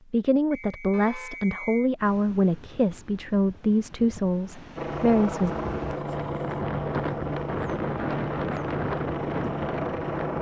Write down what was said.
beginning with that blessed and holy hour when a kiss betrothed these two souls. Marius was